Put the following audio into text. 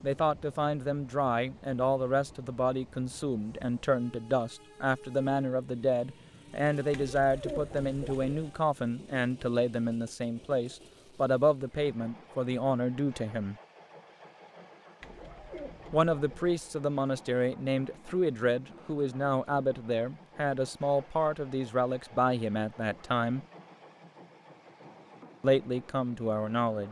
They thought to find them dry, and all the rest of the body consumed and turned to dust, after the manner of the dead, and they desired to put them into a new coffin, and to lay them in the same place, but above the pavement, for the honor due to him. One of the priests of the monastery, named Thruidred, who is now abbot there, had a small part of these relics by him at that time, lately come to our knowledge.